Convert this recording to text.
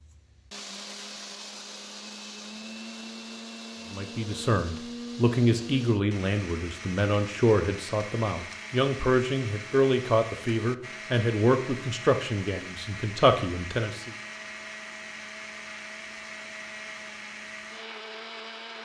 might be discerned, looking as eagerly landward as the men on shore had sought them out. Young Pershing had early caught the fever and had worked with construction gangs in Kentucky and Tennessee.